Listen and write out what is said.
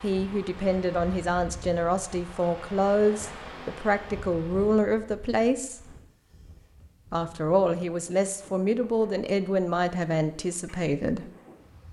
He who depended on his aunt's generosity for clothes, the practical ruler of the place. After all, he was less formidable than Edwin might have anticipated.